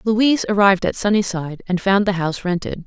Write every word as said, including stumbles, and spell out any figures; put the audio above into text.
Louise arrived at Sunnyside and found the house rented.